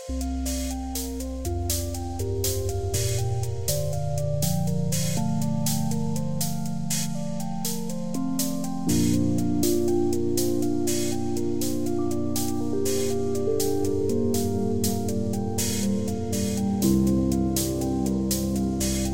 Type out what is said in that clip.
(no speech)